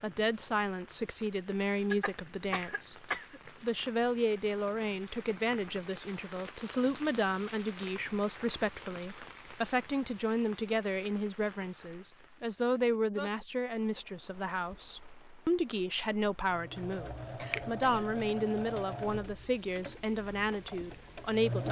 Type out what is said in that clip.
A dead silence succeeded the merry music of the dance. The Chevalier de Lorraine took advantage of this interval to salute Madame and De Guiche most respectfully, affecting to join them together in his reverences, as though they were the master and mistress of the house. Madame De Guiche had no power to move. Madame remained in the middle of one of the figures and of an attitude, unable to